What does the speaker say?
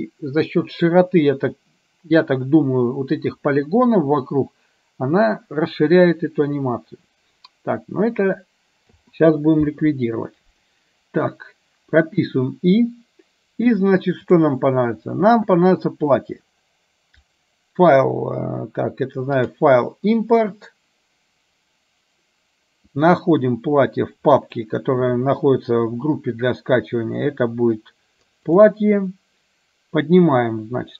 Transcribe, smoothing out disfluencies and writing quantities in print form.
за счет широты, я так думаю, вот этих полигонов вокруг, она расширяет эту анимацию. Так, ну это сейчас будем ликвидировать. Так, прописываем И, значит, что нам понадобится? Нам понадобится платье. Файл, так, это знаю, файл импорт. Находим платье в папке, которая находится в группе для скачивания. Это будет платье. Поднимаем, значит,